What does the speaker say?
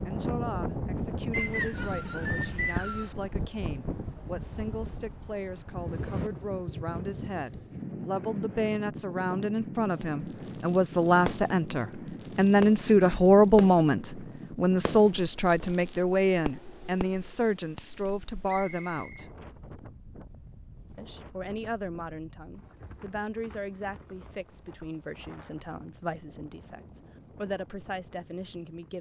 Enjolras, executing with his rifle, which he now used like a cane, what single-stick players call a covered rose round his head, levelled the bayonets around and in front of him, and was the last to enter. And then ensued a horrible moment, when the soldiers tried to make their way in, and the insurgents strove to bar them out. Or any other modern tongue, the boundaries are exactly fixed between virtues and talents, vices and defects, or that a precise definition can be given